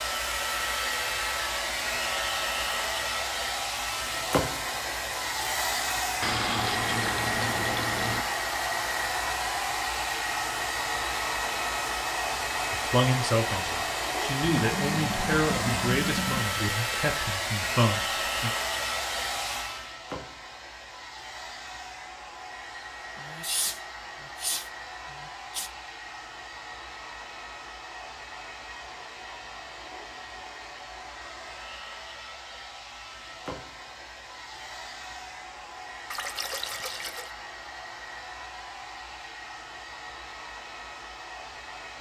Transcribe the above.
Flung himself into it. She knew that only terror of the gravest moment would have kept him from the phone.